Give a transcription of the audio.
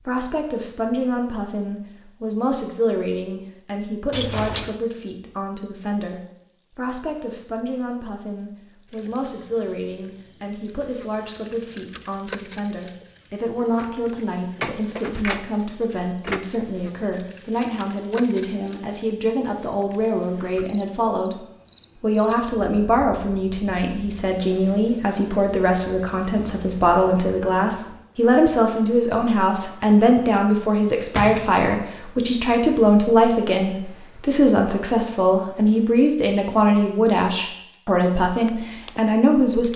prospect of sponging on Puffin was most exhilarating, and he put his large slippered feet onto the fender. Prospect of sponging on Puffin was most exhilarating, and he put his large slippered feet onto the fender. If it were not killed tonight, the instant he had come to prevent would certainly occur. The Nighthound had winded him as he had driven up the old railroad grade and had followed. "Well, you'll have to let me borrow from you tonight," he said genially, as he poured the rest of the contents of his bottle into the glass. He let himself into his own house and bent down before his expired fire, which he tried to blow into life again. This was unsuccessful, and he breathed in a quantity of wood ash. "Horrid Puffin, and I know whose whiskey